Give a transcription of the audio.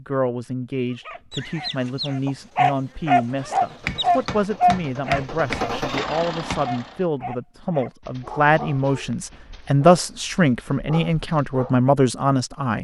girl was engaged to teach my little niece non-più mesta. What was it to me that my breast should be all of a sudden filled with a tumult of glad emotions, and thus shrink from any encounter with my mother's honest eye?